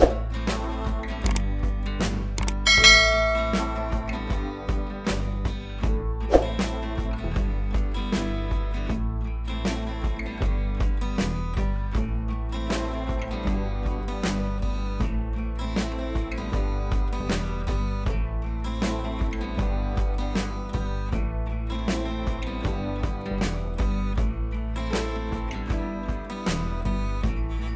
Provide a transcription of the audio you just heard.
(no speech)